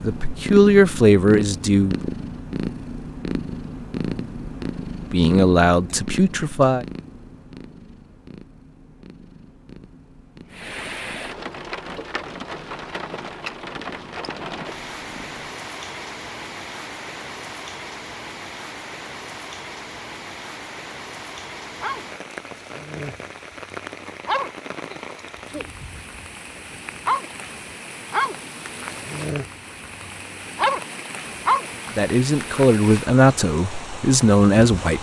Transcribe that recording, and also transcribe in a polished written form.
The peculiar flavor is due being allowed to putrefy. That isn't colored with annatto is known as white